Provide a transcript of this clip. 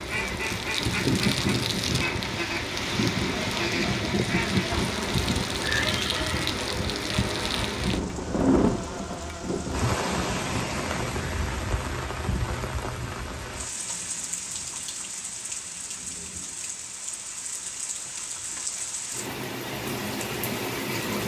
(no speech)